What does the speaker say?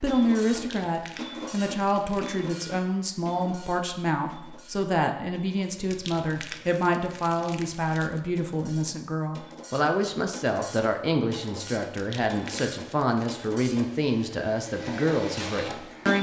spit on the aristocrat, and the child tortured its own small parched mouth, so that, in obedience to its mother, it might defile and bespatter a beautiful innocent girl. Well, I wish myself that our English instructor hadn't such a fondness for reading themes to us that the girls have written.